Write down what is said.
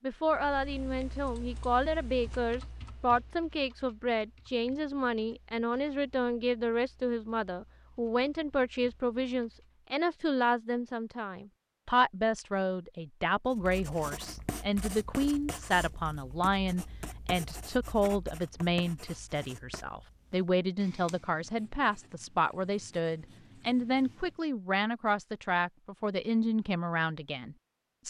Before Aladdin went home, he called at a baker's, bought some cakes of bread, changed his money, and on his return gave the rest to his mother, who went and purchased provisions enough to last them some time. Pot Best rode a dapple gray horse, and the queen sat upon a lion and took hold of its mane to steady herself. They waited until the cars had passed the spot where they stood, and then quickly ran across the track before the engine came around again.